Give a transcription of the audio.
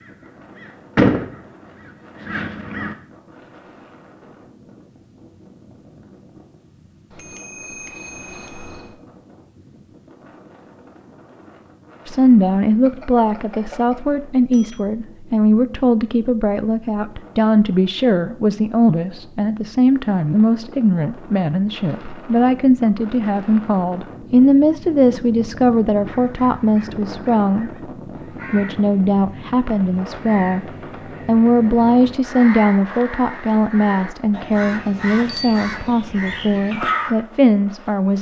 sundown it looked black at the southward and eastward, and we were told to keep a bright look-out. John, to be sure, was the oldest, and at the same time the most ignorant man in the ship, but I consented to have him called. In the midst of this we discovered that our foretopmast was sprung, which no doubt happened in the squall, and were obliged to send down the foretopgallant mast and carry as little sail as possible for it, that fins are whizzing